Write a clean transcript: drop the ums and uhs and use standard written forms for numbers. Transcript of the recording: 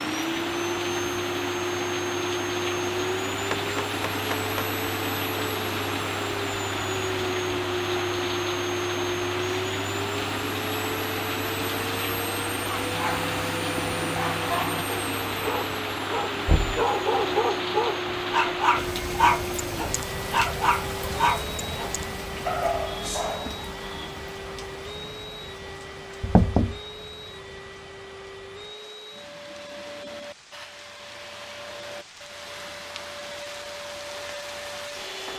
(no speech)